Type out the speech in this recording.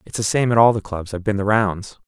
It's the same at all the clubs. I've been the rounds.